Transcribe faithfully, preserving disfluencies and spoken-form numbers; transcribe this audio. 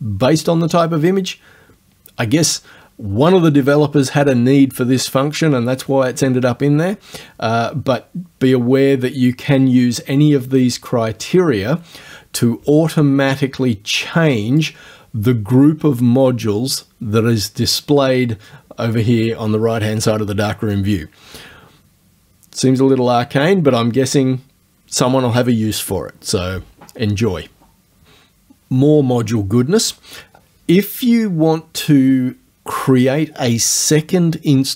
based on the type of image. I guess one of the developers had a need for this function, and that's why it's ended up in there. Uh, but be aware that you can use any of these criteria to automatically change the group of modules that is displayed over here on the right hand side of the darkroom view. Seems a little arcane, but I'm guessing someone will have a use for it, so enjoy. More module goodness. If you want to create a second instance